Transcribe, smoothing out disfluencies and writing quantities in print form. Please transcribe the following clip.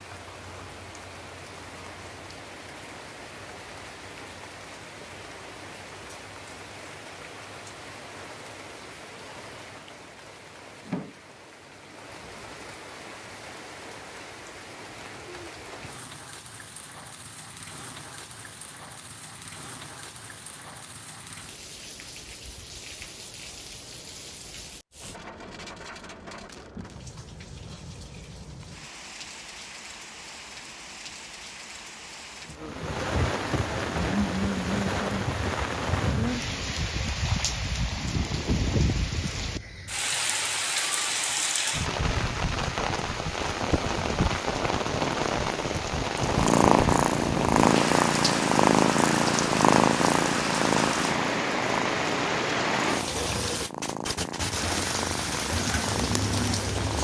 (no speech)